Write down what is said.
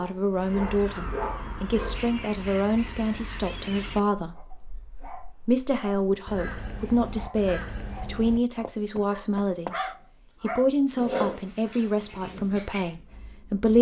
of a Roman daughter, and give strength out of her own scanty stock to her father. Mr. Hale would hope, would not despair, between the attacks of his wife's malady. He buoyed himself up in every respite from her pain, and believed